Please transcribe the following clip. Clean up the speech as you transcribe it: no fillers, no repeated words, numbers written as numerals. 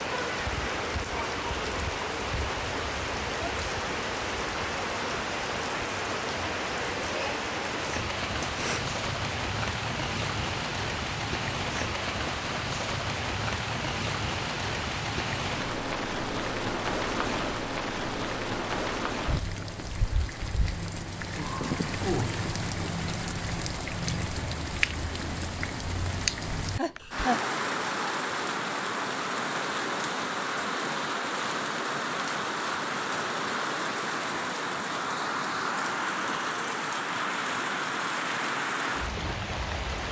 (no speech)